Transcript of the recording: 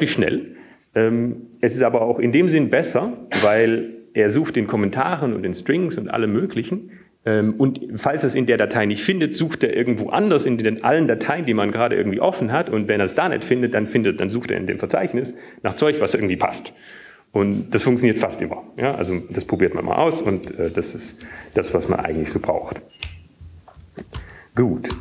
schnell. Es ist aber auch in dem Sinn besser, weil er sucht in Kommentaren und in Strings und allem Möglichen. Und falls er es in der Datei nicht findet, sucht er irgendwo anders in den allen Dateien, die man gerade irgendwie offen hat. Und wenn er es da nicht findet, dann sucht er in dem Verzeichnis nach Zeug, was irgendwie passt. Und das funktioniert fast immer. Ja, also das probiert man mal aus und das ist das, was man eigentlich so braucht. Gut.